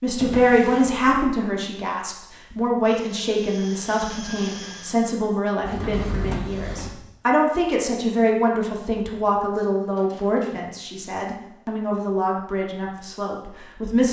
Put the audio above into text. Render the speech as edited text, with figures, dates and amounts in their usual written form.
"Mr. Barry, what has happened to her?" she gasped, more white and shaken than the self contained, sensible Marilla had been for many years. "I don't think it's such a very wonderful thing to walk a little low board fence," she said, coming over the log bridge and up the slope, with Mrs.